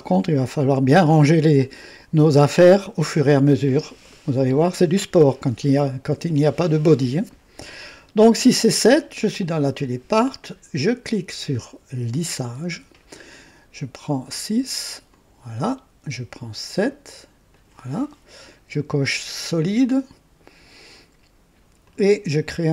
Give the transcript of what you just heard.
Par contre, il va falloir bien ranger nos affaires au fur et à mesure. Vous allez voir, c'est du sport quand il n'y a pas de body. Donc si c'est 7, je suis dans l'atelier Part, je clique sur lissage, je prends 6, voilà, je prends 7, voilà, je coche solide et je crée